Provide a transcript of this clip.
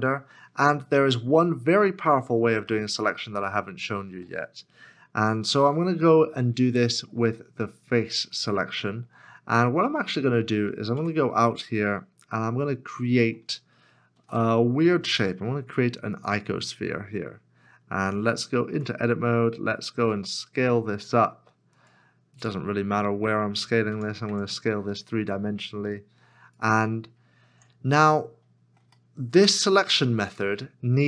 and there is one very powerful way of doing selection that I haven't shown you yet. And so I'm going to go and do this with the face selection. And what I'm actually going to do is I'm going to go out here and I'm going to create a weird shape. I'm going to create an icosphere here. And let's go into edit mode. Let's go and scale this up. It doesn't really matter where I'm scaling this. I'm going to scale this 3-dimensionally. And now this selection method needs